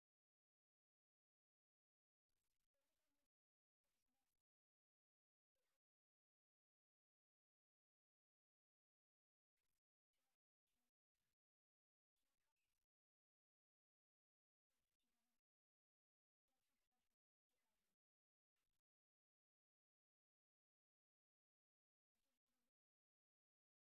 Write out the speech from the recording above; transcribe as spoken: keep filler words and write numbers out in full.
(no speech)